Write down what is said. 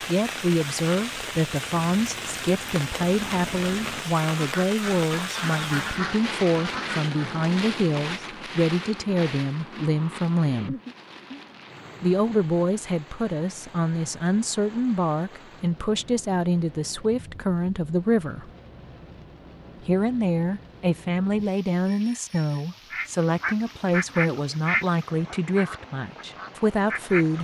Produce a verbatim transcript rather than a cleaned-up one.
Yet we observe that the fawns skipped and played happily, while the gray wolves might be peeping forth from behind the hills, ready to tear them limb from limb. The older boys had put us on this uncertain bark and pushed us out into the swift current of the river. Here and there, a family lay down in the snow, selecting a place where it was not likely to drift much. Without food,